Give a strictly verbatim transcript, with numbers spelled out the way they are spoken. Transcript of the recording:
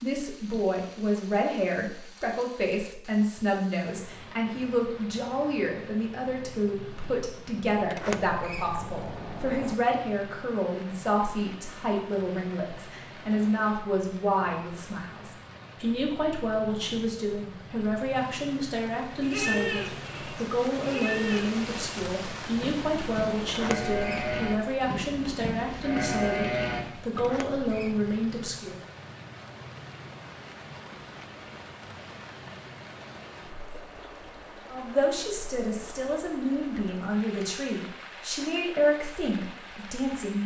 This boy was red-haired, freckled-faced, and snub-nosed, and he looked jollier than the other two put together, if that were possible, for his red hair curled in saucy, tight little ringlets, and his mouth was wide with smiles. She knew quite well what she was doing. Her every action was direct and decided. Her goal alone remained obscure. She knew quite well what she was doing. Her every action was direct and decided. The goal alone remained obscure. Although she stood as still as a moonbeam under the tree, she made Eric think of dancing